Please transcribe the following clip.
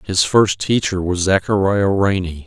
His first teacher was Zachariah Rainey.